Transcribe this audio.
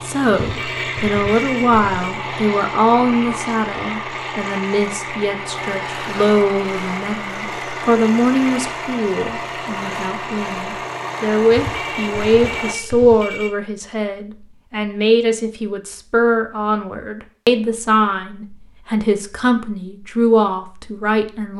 So, in a little while, they were all in the saddle, and the mist yet stretched low over the meadow, for the morning was cool and without wind. Therewith he waved his sword over his head, and made as if he would spur onward, made the sign, and his company drew off to right and